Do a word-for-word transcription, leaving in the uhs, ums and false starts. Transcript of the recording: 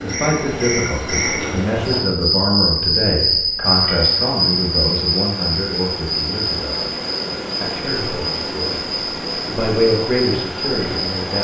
Despite this difficulty, the methods of the farmer of today contrast strongly with those of one hundred or fifty years ago. I care to tell this story by way of greater security in their